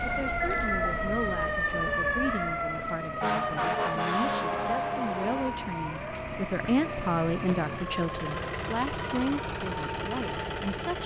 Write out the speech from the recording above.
But there certainly was no lack of joyful greetings on the part of Barbara the moment she stepped from the railway train with her Aunt Polly and Dr. Chilton. Last spring they were bright, and such